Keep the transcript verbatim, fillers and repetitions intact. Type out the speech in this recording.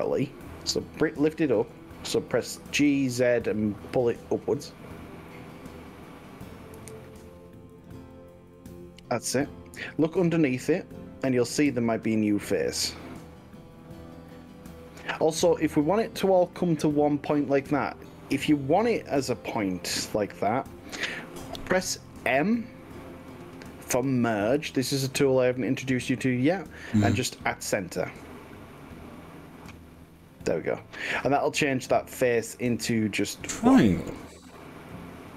So lift it up. So press G, Z, and pull it upwards. That's it. Look underneath it, and you'll see there might be a new face. Also, if we want it to all come to one point like that, if you want it as a point like that, press M for merge. This is a tool I haven't introduced you to yet, mm. and just at center. There we go. And that'll change that face into just triangle.